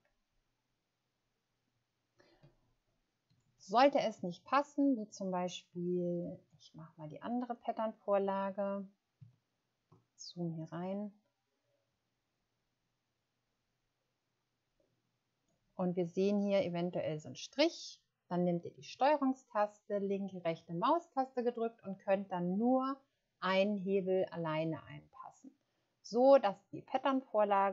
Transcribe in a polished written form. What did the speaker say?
Sollte es nicht passen, wie zum Beispiel, ich mache mal die andere Patternvorlage, zoome hier rein und wir sehen hier eventuell so einen Strich, dann nehmt ihr die Steuerungstaste, linke, rechte Maustaste gedrückt und könnt dann nur einen Hebel alleine einpassen, so dass die Patternvorlage